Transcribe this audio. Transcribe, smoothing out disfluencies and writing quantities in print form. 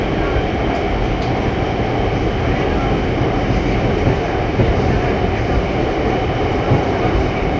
(no speech)